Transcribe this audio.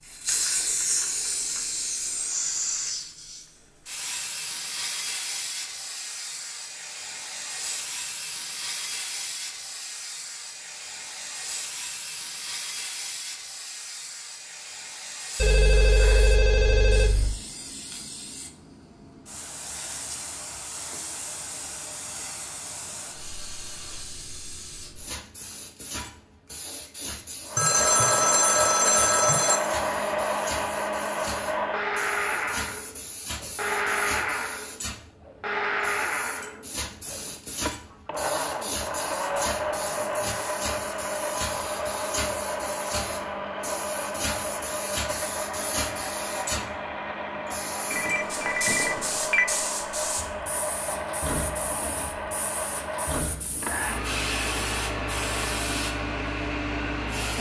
(no speech)